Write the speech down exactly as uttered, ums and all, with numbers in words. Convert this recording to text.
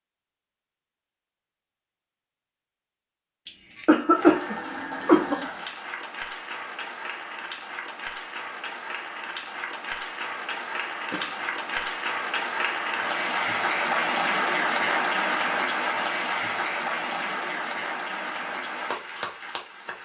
(no speech)